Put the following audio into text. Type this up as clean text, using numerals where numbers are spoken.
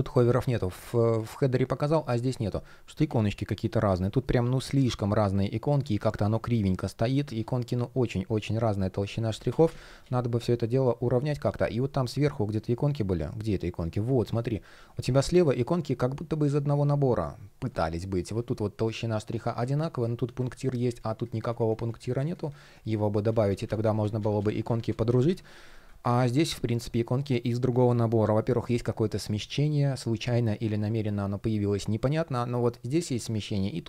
Тут ховеров нету, в хедере показал, а здесь нету. Что иконочки какие-то разные. Тут прям, ну, слишком разные иконки, и как-то оно кривенько стоит. Иконки, ну, очень-очень разная толщина штрихов. Надо бы все это дело уравнять как-то. И вот там сверху где-то иконки были. Где это иконки? Вот, смотри. У тебя слева иконки как будто бы из одного набора пытались быть. Вот тут вот толщина штриха одинаковая, но тут пунктир есть, а тут никакого пунктира нету. Его бы добавить, и тогда можно было бы иконки подружить. А здесь, в принципе, иконки из другого набора. Во-первых, есть какое-то смещение, случайно или намеренно оно появилось, непонятно. Но вот здесь есть смещение, и